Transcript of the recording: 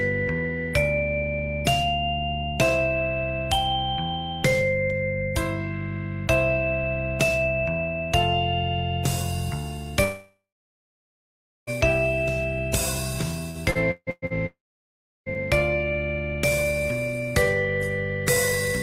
(no speech)